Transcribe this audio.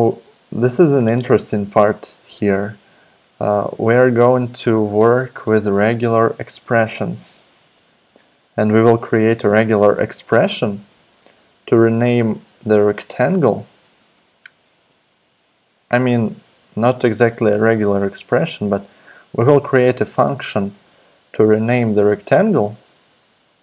this is an interesting part here. We're going to work with regular expressions, and we will create a regular expression to rename the rectangle. I mean, not exactly a regular expression, but we will create a function to rename the rectangle